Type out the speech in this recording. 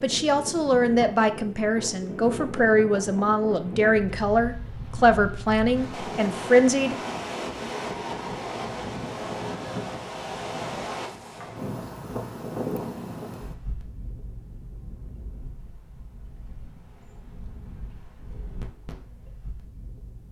But she also learned that by comparison, Gopher Prairie was a model of daring color, clever planning, and frenzied